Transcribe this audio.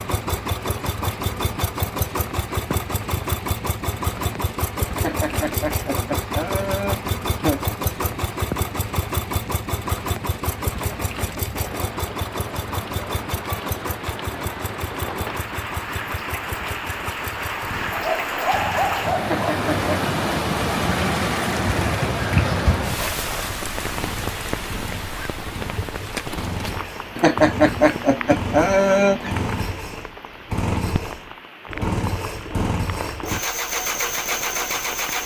(no speech)